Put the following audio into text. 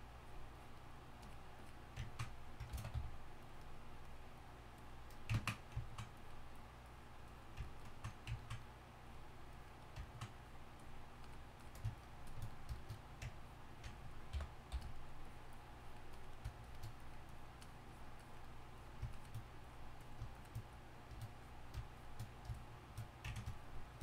(no speech)